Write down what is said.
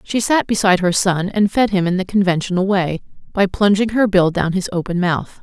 She sat beside her son and fed him in the conventional way, by plunging her bill down his open mouth.